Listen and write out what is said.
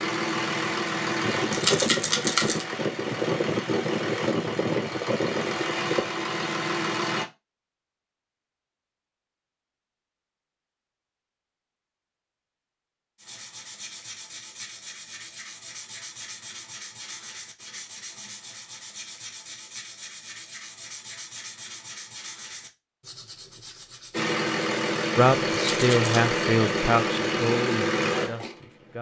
Rub the steel half-filled pouch of oil into the dusty